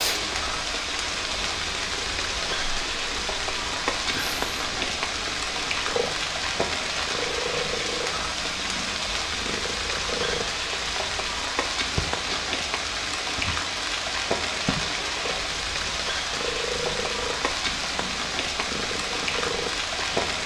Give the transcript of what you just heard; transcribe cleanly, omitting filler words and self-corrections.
(no speech)